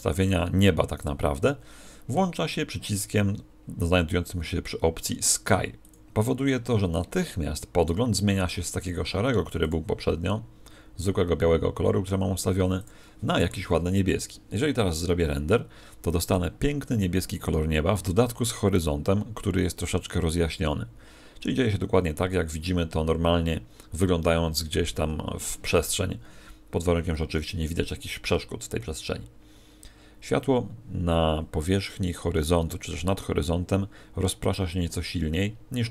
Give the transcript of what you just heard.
ustawienia nieba tak naprawdę, włącza się przyciskiem znajdującym się przy opcji Sky. Powoduje to, że natychmiast podgląd zmienia się z takiego szarego, który był poprzednio, zwykłego białego koloru, który mam ustawiony, na jakiś ładny niebieski. Jeżeli teraz zrobię render, to dostanę piękny niebieski kolor nieba w dodatku z horyzontem, który jest troszeczkę rozjaśniony. Czyli dzieje się dokładnie tak, jak widzimy to normalnie, wyglądając gdzieś tam w przestrzeń, pod warunkiem, że oczywiście nie widać jakichś przeszkód w tej przestrzeni. Światło na powierzchni horyzontu, czy też nad horyzontem rozprasza się nieco silniej niż